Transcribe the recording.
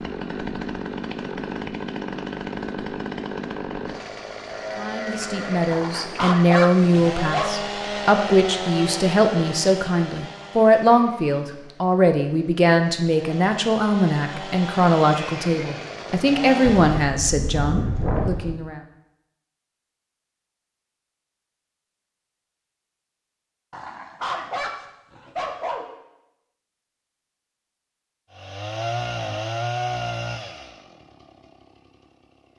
Climb the steep meadows and narrow mule paths, up which he used to help me so kindly. For at Longfield, already we began to make a natural almanac and chronological table. I think everyone has, said John, looking around.